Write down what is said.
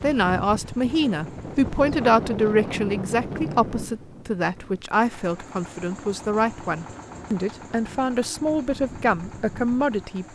Then I asked Mahina, who pointed out a direction exactly opposite to that which I felt confident was the right one. And found a small bit of gum, a commodity